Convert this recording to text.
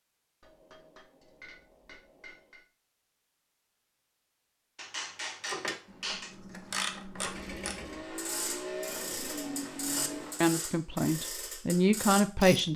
Complaint. A new kind of patience